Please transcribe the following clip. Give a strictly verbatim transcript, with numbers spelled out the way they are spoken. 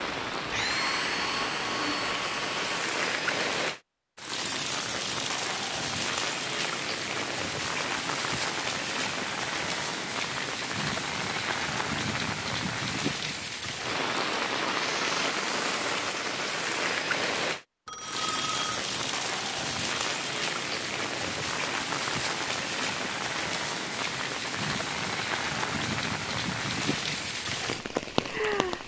(no speech)